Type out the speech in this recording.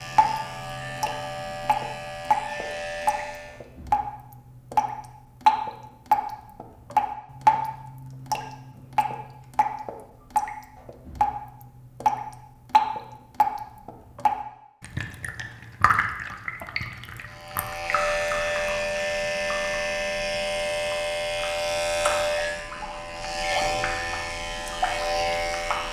(no speech)